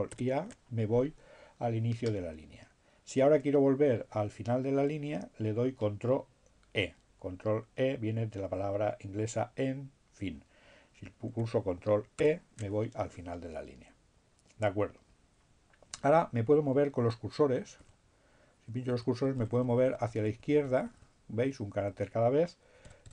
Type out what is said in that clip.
Ya me voy al inicio de la línea. Si ahora quiero volver al final de la línea, le doy control E. Control E viene de la palabra inglesa en fin. Si pulso control E, me voy al final de la línea. De acuerdo. Ahora me puedo mover con los cursores. Si pincho los cursores me puedo mover hacia la izquierda. ¿Veis? Un carácter cada vez.